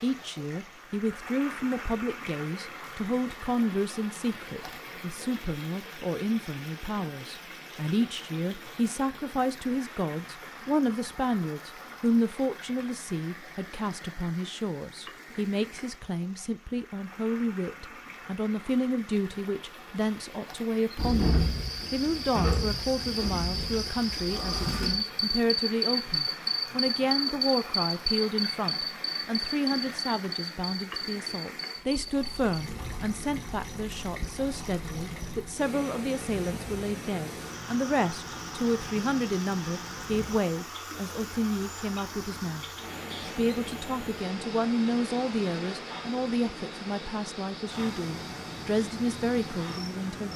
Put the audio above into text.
Each year he withdrew from the public gaze to hold converse in secret with supernal or infernal powers, and each year he sacrificed to his gods one of the Spaniards whom the fortune of the sea had cast upon his shores. He makes his claim simply on Holy Writ and on the feeling of duty which thence ought to weigh upon them. They moved on for a quarter of a mile through a country, as it seemed, comparatively open, when again the war cry pealed in front, and 300 savages bounded to the assault. They stood firm, and sent back their shots so steadily that several of the assailants were laid dead, and the rest, 200 or 300 in number, gave way as Ottigny came up with his men. To be able to talk again to one who knows all the errors and all the efforts of my past life as you do. Dresden is very cold in the winter.